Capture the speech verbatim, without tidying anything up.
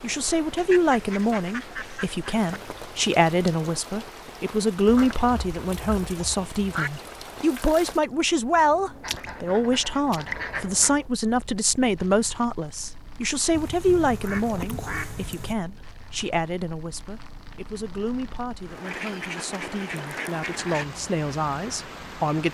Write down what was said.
You shall say whatever you like in the morning, if you can," she added in a whisper. It was a gloomy party that went home through the soft evening. "You boys might wish as well." They all wished hard, for the sight was enough to dismay the most heartless. "You shall say whatever you like in the morning, if you can," she added in a whisper. It was a gloomy party that went home through the soft evening. Out its long snail's eyes. "I'm get